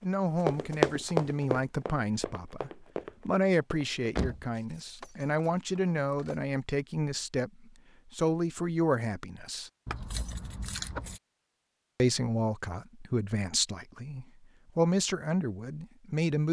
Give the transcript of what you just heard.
No home can ever seem to me like the Pines, Papa. But I appreciate your kindness, and I want you to know that I am taking this step solely for your happiness. Facing Walcott, who advanced slightly, while Mr. Underwood made a move